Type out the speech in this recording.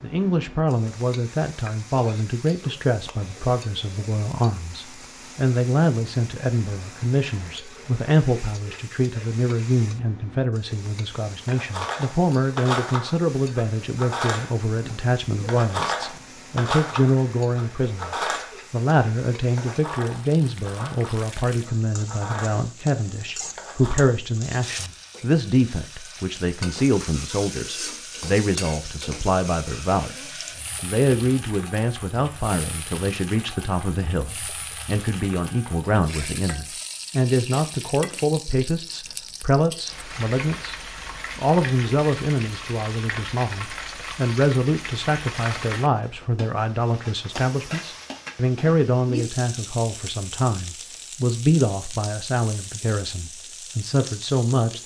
The English Parliament was at that time fallen into great distress by the progress of the royal arms, and they gladly sent to Edinburgh commissioners with ample powers to treat of a nearer union and confederacy with the Scottish nation. The former gained a considerable advantage at Wakefield over a detachment of royalists, and took General Goring prisoner. The latter obtained a victory at Gainsborough over a party commanded by the gallant Cavendish, who perished in the action. This defect, which they concealed from the soldiers, they resolved to supply by their valor. They agreed to advance without firing till they should reach the top of the hill, and could be on equal ground with the enemy. And is not the court full of papists, prelates, malignants, all of them zealous enemies to our religious motto, and resolute to sacrifice their lives for their idolatrous establishments? Having carried on the attack of Hull for some time, was beat off by a sally of the garrison, and suffered so much